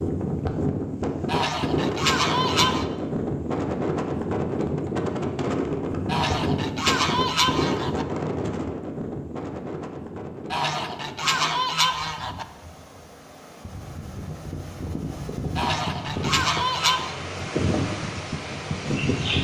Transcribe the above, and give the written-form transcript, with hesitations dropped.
(no speech)